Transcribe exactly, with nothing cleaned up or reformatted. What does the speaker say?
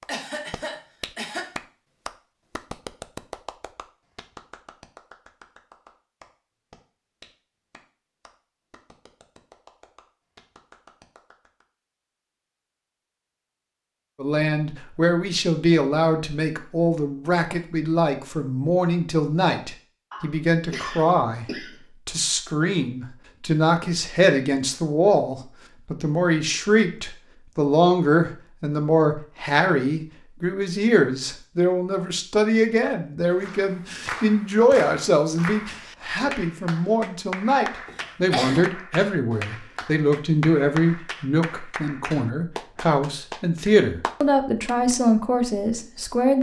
A land where we shall be allowed to make all the racket we like from morning till night. He began to cry, to scream, to knock his head against the wall. But the more he shrieked, the longer and the more hairy grew his ears. There we'll never study again. There we can enjoy ourselves and be happy from morn till night. They wandered everywhere. They looked into every nook and corner, house and theater. Filled up the tricycle and courses, squared